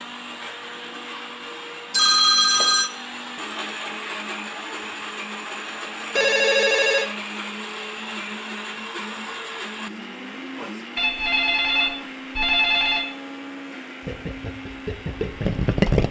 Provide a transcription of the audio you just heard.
(no speech)